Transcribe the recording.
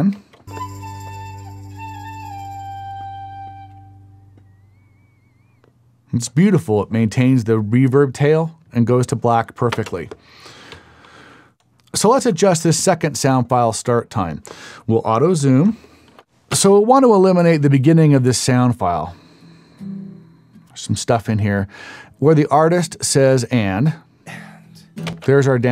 It's beautiful. It maintains the reverb tail and goes to black perfectly. So let's adjust this second sound file start time. We'll auto zoom. So we'll want to eliminate the beginning of this sound file. There's some stuff in here where the artist says and. There's our